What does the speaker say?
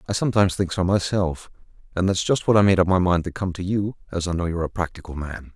I sometimes think so myself, and that's just what I made up my mind to come to you, as I know you're a practical man.